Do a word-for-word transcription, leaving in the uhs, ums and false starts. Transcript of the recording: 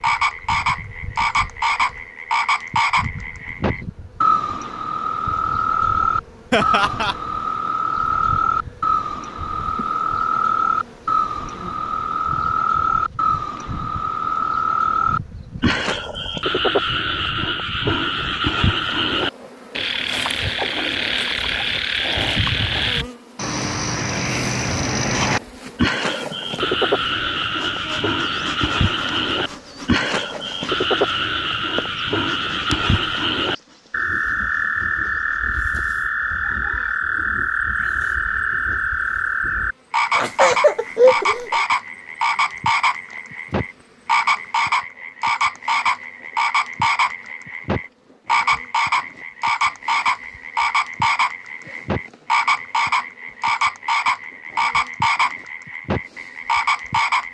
(no speech)